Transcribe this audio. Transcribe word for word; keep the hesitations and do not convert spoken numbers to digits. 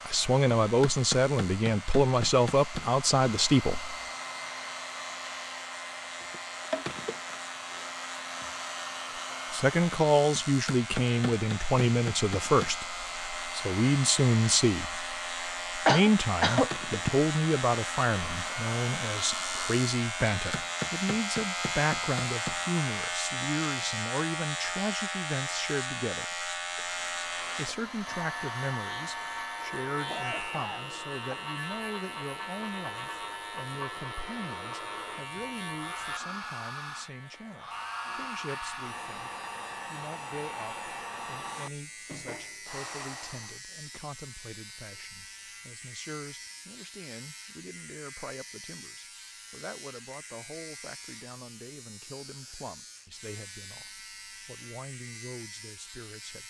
I swung into my bosun's saddle and began pulling myself up outside the steeple. Second calls usually came within twenty minutes of the first, so we'd soon see. Meantime, he told me about a fireman known as Crazy Banta. It needs a background of humorous, wearisome, or even tragic events shared together. A certain tract of memories shared in common so that you know that your own life and your companions have really moved for some time in the same channel. Friendships, we think, do not grow up in any such carefully tended and contemplated fashion as Messieurs. You understand, we didn't dare pry up the timbers, for that would have brought the whole factory down on Dave and killed him plumb. They had been off. What winding roads their spirits had